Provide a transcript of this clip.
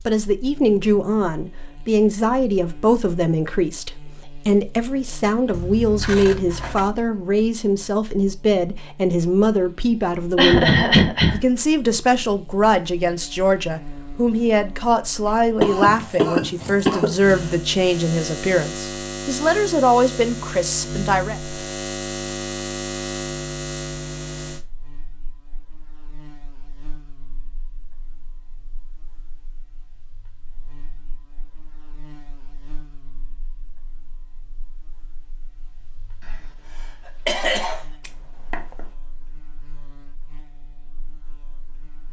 But as the evening drew on, the anxiety of both of them increased, and every sound of wheels made his father raise himself in his bed and his mother peep out of the window. He conceived a special grudge against Georgia, whom he had caught slyly laughing when she first observed the change in his appearance. His letters had always been crisp and direct.